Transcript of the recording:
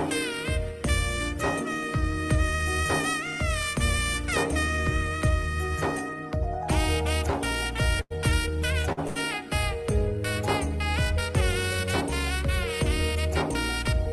(no speech)